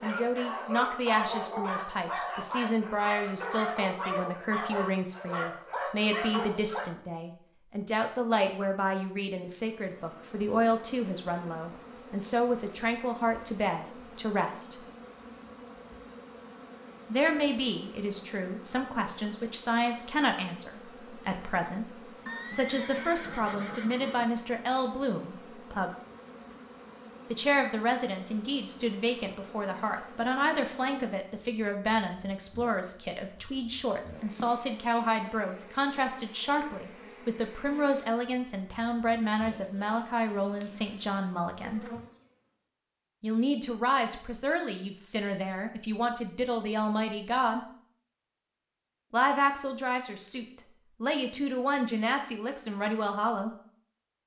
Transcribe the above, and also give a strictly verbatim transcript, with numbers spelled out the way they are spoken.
And Jody, knock the ashes from your pipe, the seasoned briar you still fancy when the curfew rings for you. May it be the distant day, and doubt the light whereby you read in the sacred book, for the oil too has run low, and so with a tranquil heart to bed, to rest. There may be, it is true, some questions which science cannot answer, at present, such as the first problem submitted by Mister L. Bloom, Pub. The chair of the resident indeed stood vacant before the hearth, but on either flank of it the figure of Bannon's in explorer's kit of tweed shorts and salted cowhide brogues contrasted sharply with the primrose elegance and town-bred manners of Malachi Roland Saint John Mulligan. You'll need to rise pris-early, you sinner there, if you want to diddle the almighty God. Live axle drives are souped. Lay you two to one Janatzy licks 'em ruddy well hollow.